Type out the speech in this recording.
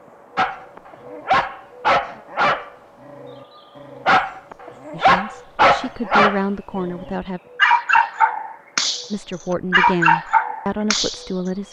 She could go around the corner without having... Mr. Wharton began, sat on a footstool at his